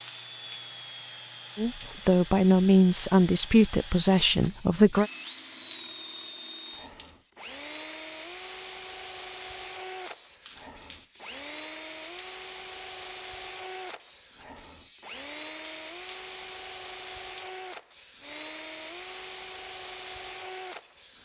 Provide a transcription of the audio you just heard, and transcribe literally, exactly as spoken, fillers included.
though by no means undisputed possession of the great